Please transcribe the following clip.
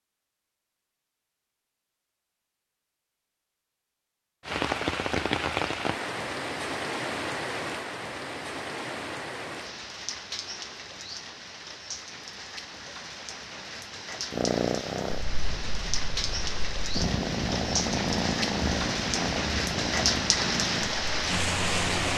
(no speech)